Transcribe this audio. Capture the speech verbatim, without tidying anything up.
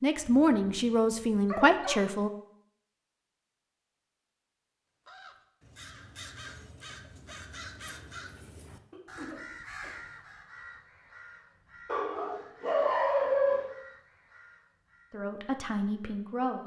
Next morning, she rose feeling quite cheerful. Throat a tiny pink rose.